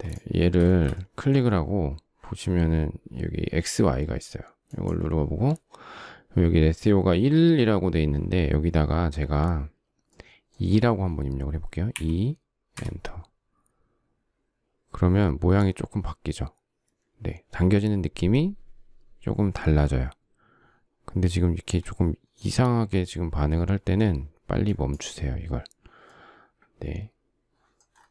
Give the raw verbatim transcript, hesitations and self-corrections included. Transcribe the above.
네, 얘를 클릭을 하고 보시면은 여기 엑스 와이가 있어요. 이걸 눌러보고 여기 에스이오가 일이라고 되어 있는데 여기다가 제가 이라고 한번 입력을 해볼게요. 이 엔터. 그러면 모양이 조금 바뀌죠. 네, 당겨지는 느낌이 조금 달라져요. 근데 지금 이렇게 조금 이상하게 지금 반응을 할 때는 빨리 멈추세요, 이걸. 네.